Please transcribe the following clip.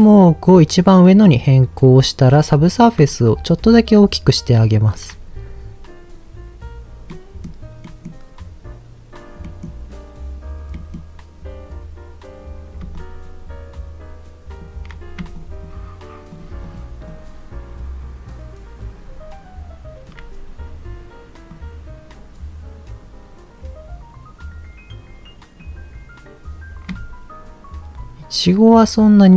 モークを一番上のに変更したら、サブサーフェスをちょっとだけ大きくしてあげます。イチゴはそんなに